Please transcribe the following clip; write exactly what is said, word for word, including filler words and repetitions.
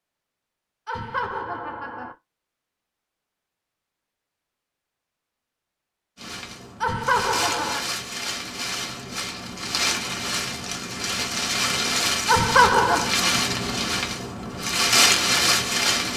(no speech)